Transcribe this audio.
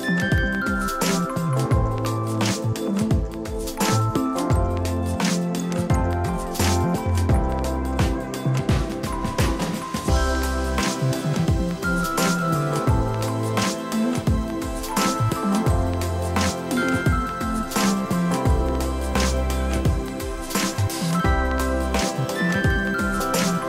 (no speech)